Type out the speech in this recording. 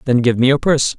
Then give me your purse.